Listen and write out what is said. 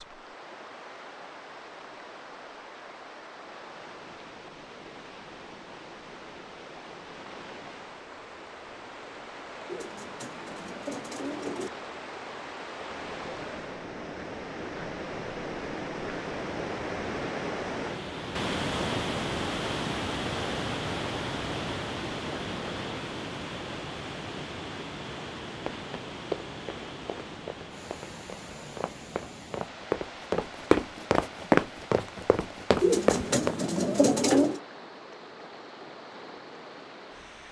(no speech)